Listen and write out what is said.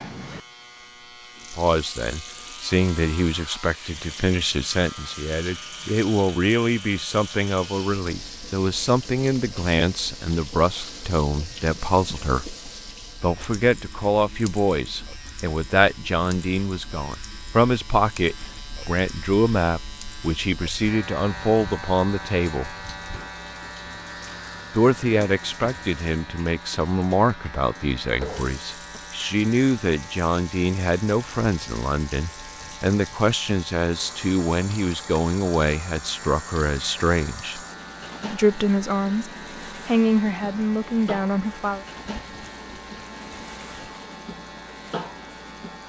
Paused then, seeing that he was expected to finish his sentence, he added, "It will really be something of a relief." There was something in the glance and the brusque tone that puzzled her. "Don't forget to call off you boys." And with that John Dene was gone. From his pocket Grant drew a map, which he proceeded to unfold upon the table. Dorothy had expected him to make some remark about these enquiries. She knew that John Dene had no friends in London, and the questions as to when he was going away had struck her as strange. She drooped in his arms, hanging her head and looking down on her flower.